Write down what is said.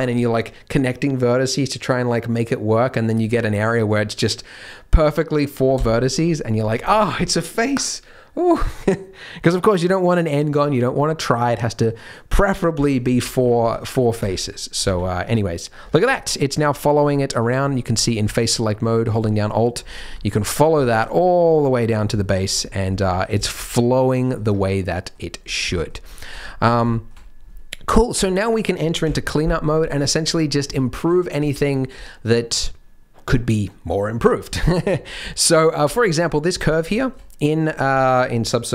and then you're like connecting vertices to try and like make it work, and then you get an area where it's just perfectly 4 vertices and you're like, oh, it's a face. Because of course you don't want an n-gon, you don't want to try, it has to preferably be 4 faces. So anyways, look at that, it's now following it around. You can see in face select mode, holding down Alt, you can follow that all the way down to the base, and it's flowing the way that it should. Cool, so now we can enter into cleanup mode and essentially just improve anything that could be more improved. So for example, this curve here in Subsurface